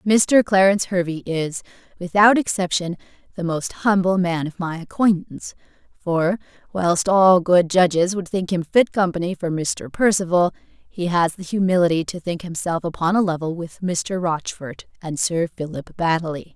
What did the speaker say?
Mr. Clarence Hervey is, without exception, the most humble man of my acquaintance, for, whilst all good judges would think him fit company for Mr. Percival, he has the humility to think himself upon a level with Mr. Rochfort and Sir Philip Baddely.